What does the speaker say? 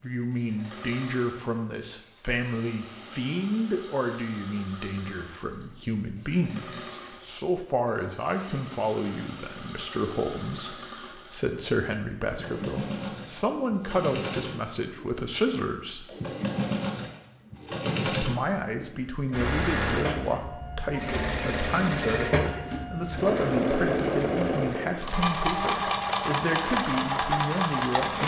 You mean danger from this family fiend, or do you mean danger from human beings? So far as I can follow you then, Mr. Holmes, said Sir Henry Baskerville. Someone cut out this message with a scissors. To my eyes, between the eluded bourgeois type of Times article and the slovenly print of an evening half-pin paper, as there could be between your New York